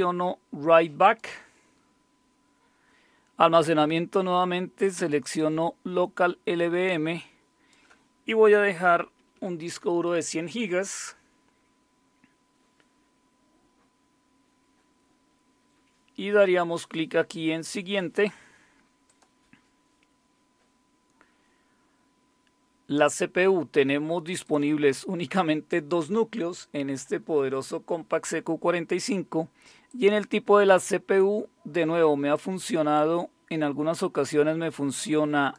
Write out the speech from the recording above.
Right Back. Almacenamiento nuevamente, selecciono Local LVM y voy a dejar un disco duro de 100 GB. Y daríamos clic aquí en Siguiente. La CPU tenemos disponibles únicamente 2 núcleos en este poderoso Compaq CQ45 y en el tipo de la CPU de nuevo me ha funcionado, en algunas ocasiones me funciona